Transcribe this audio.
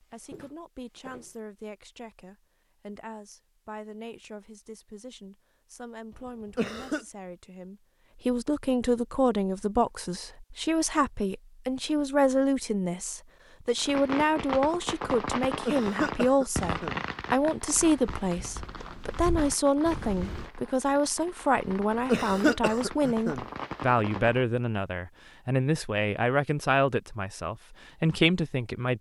As he could not be Chancellor of the Exchequer, and as, by the nature of his disposition, some employment was necessary to him, he was looking to the cording of the boxes. She was happy, and she was resolute in this, that she would now do all she could to make him happy also. I want to see the place, but then I saw nothing, because I was so frightened when I found that I was winning. Value better than another, and in this way I reconciled it to myself, and came to think it might